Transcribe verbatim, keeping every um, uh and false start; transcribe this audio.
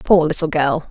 Poor little girl.